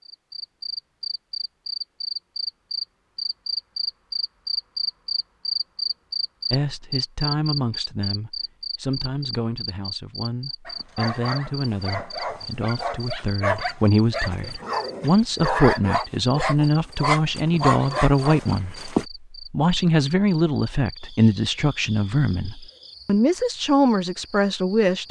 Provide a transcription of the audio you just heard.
Passed his time amongst them, sometimes going to the house of one, and then to another, and off to a third, when he was tired. Once a fortnight is often enough to wash any dog but a white one. Washing has very little effect in the destruction of vermin. When Mrs. Chalmers expressed a wish